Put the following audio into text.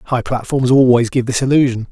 High platforms always give this illusion.